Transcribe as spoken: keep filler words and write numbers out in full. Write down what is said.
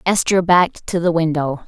Esther backed to the window.